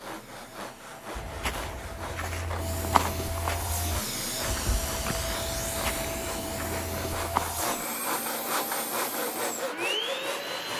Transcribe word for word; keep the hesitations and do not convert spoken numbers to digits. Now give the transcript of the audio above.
(no speech)